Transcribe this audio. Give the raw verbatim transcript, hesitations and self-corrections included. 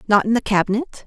Not in the cabinet?